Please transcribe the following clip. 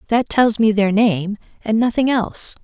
That tells me their name and nothing else.